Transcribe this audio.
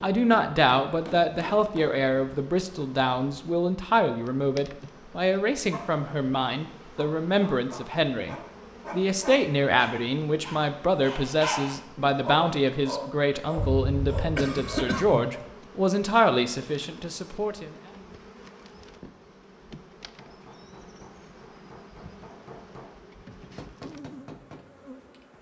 I do not doubt but that the healthier air of the Bristol Downs will entirely remove it, by erasing from her mind the remembrance of Henry. The estate near Aberdeen, which my brother possesses by the bounty of his great uncle independent of Sir George, was entirely sufficient to support him.